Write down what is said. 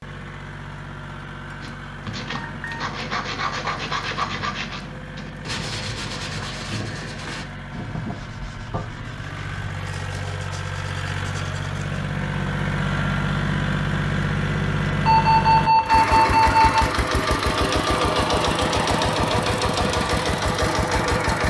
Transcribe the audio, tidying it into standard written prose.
(no speech)